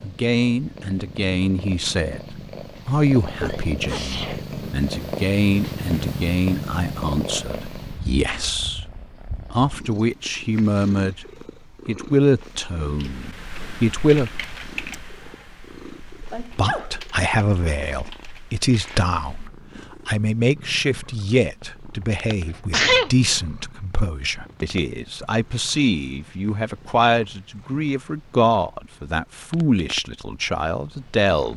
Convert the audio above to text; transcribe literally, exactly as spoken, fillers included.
Again and again he said, "Are you happy, Jane?" And again and again I answered, "Yes." After which he murmured, "It will atone, it will... But I have a veil. It is down. I may make shift yet to behave with decent composure." "It is. I perceive you have acquired a degree of regard for that foolish little child, Adele."